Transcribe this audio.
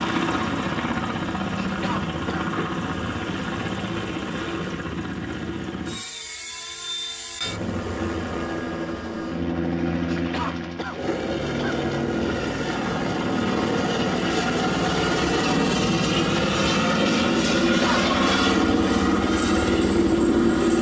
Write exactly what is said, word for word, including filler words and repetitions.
(no speech)